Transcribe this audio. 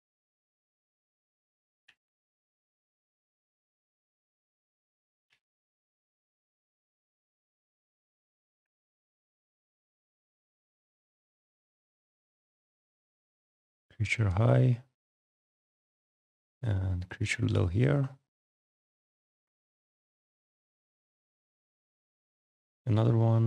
Creature high and creature low here. Another one.